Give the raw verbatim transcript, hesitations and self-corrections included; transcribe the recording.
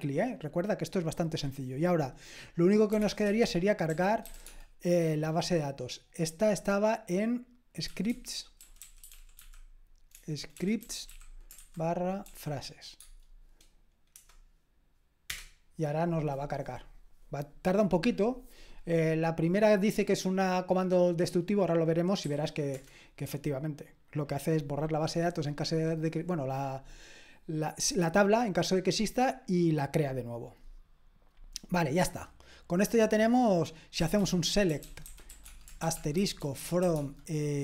CLI, ¿eh? Recuerda que esto es bastante sencillo. Y ahora, lo único que nos quedaría sería cargar eh, la base de datos. Esta estaba en scripts, scripts barra frases. Y ahora nos la va a cargar. Va, tarda un poquito. Eh, la primera dice que es un comando destructivo, ahora lo veremos y verás que, que efectivamente lo que hace es borrar la base de datos en caso de que, bueno, la, la, la tabla en caso de que exista y la crea de nuevo. Vale, ya está. Con esto ya tenemos, si hacemos un select asterisco from eh,